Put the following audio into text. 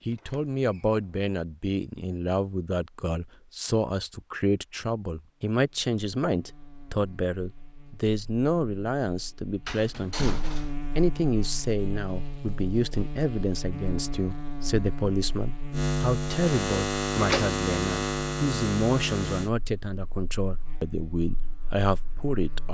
He told me about Bernard being in love with that girl so as to create trouble. He might change his mind, thought Beryl. There is no reliance to be placed on him. Anything you say now would be used in evidence against you, said the policeman. How terrible, muttered Leonard. His emotions were not yet under control. By the will, I have put it